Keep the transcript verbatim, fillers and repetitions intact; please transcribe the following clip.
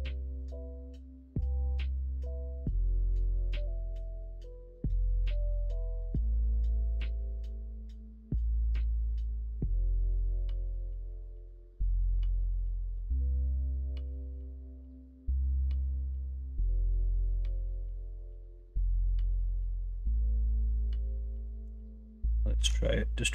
Let's try it. Just